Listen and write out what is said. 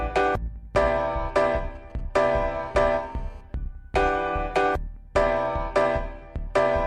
(no speech)